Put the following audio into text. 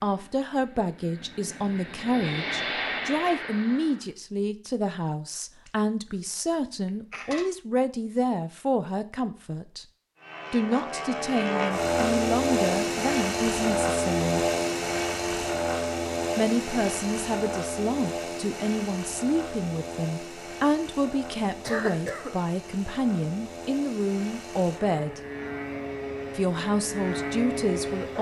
After her baggage is on the carriage, drive immediately to the house and be certain all is ready there for her comfort. Do not detain her any longer than is necessary. Many persons have a dislike to anyone sleeping with them and will be kept awake by a companion in the room or bed. For your household duties will